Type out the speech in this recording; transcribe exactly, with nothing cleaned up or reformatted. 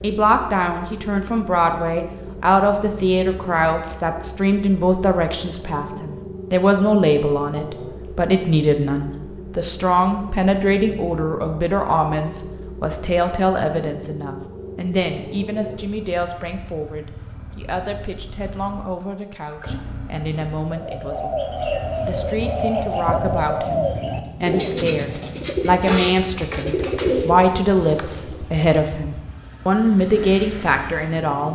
A block down, he turned from Broadway, out of the theater crowds that streamed in both directions past him. There was no label on it, but it needed none. The strong, penetrating odor of bitter almonds was telltale evidence enough. And then, even as Jimmie Dale sprang forward, the other pitched headlong over the couch, and in a moment it was over. The street seemed to rock about him, and he stared, like a man stricken, white to the lips, ahead of him. One mitigating factor in it all